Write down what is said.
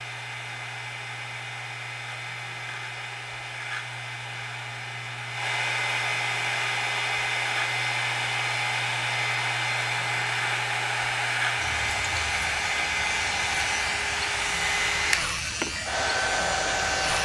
(no speech)